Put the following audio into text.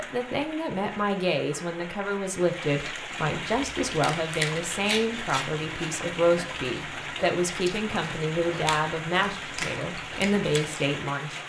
The thing that met my gaze when the cover was lifted might just as well have been the same property piece of roast beef that was keeping company with a dab of mashed potato in the Bay State lunch.